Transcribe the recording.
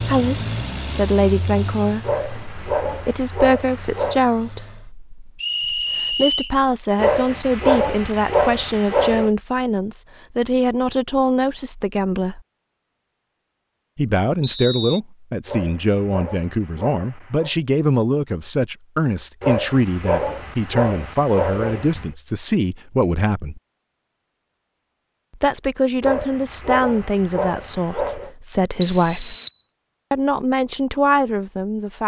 "Alice," said Lady Glencora, "it is Burgo Fitzgerald." Mr. Palliser had gone so deep into that question of German finance that he had not at all noticed the gambler. He bowed and stared a little at seeing Jo on Vancouver's arm, but she gave him a look of such earnest entreaty that he turned and followed her at a distance to see what would happen. "That's because you don't understand things of that sort," said his wife. "I had not mentioned to either of them the fact